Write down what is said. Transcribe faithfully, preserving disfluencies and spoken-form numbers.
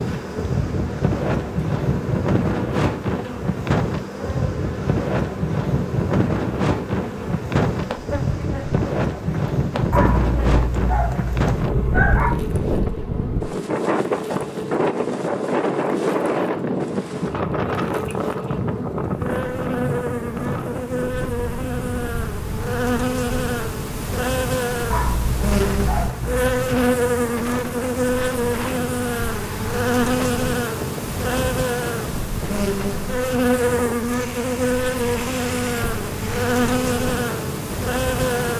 (no speech)